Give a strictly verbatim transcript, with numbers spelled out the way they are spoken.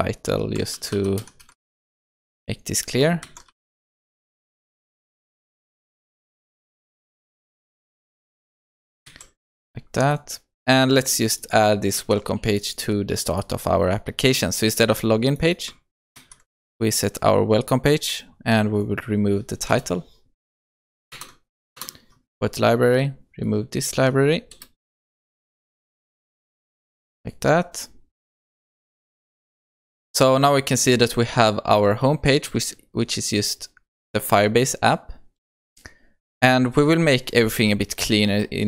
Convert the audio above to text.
title just to make this clear. Like that. And let's just add this welcome page to the start of our application. So instead of login page, we set our welcome page and we will remove the title. What library? Remove this library. Like that. So now we can see that we have our home page, which, which is just the Firebase app. And we will make everything a bit cleaner in